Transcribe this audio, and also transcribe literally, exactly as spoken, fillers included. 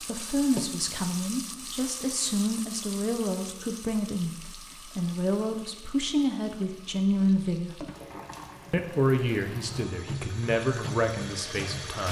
The furnace was coming in just as soon as the railroad could bring it in, and the railroad was pushing ahead with genuine vigor. For a year he stood there. He could never have reckoned the space of time.